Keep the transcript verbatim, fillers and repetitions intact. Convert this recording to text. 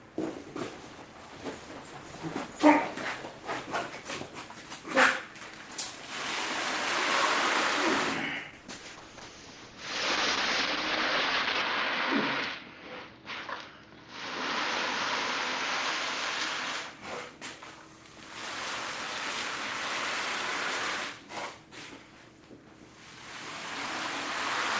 (no speech)